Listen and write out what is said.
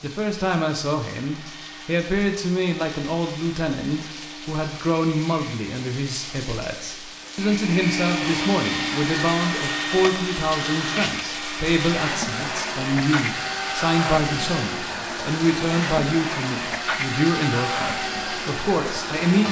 The first time I saw him, he appeared to me like an old lieutenant who had grown mildly under his epaulets. He presented himself this morning with a bond of 40,000 francs, payable at sight on you, signed by the Tsar, and returned by you to me, with your endorsement. Of course, I immediately